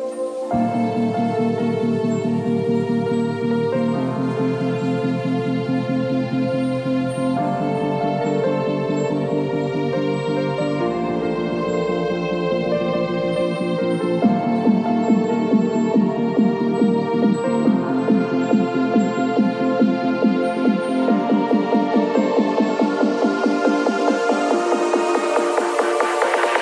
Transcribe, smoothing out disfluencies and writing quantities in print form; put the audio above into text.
(no speech)